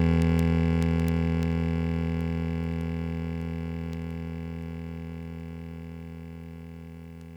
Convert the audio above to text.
(no speech)